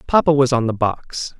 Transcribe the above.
Papa was on the box.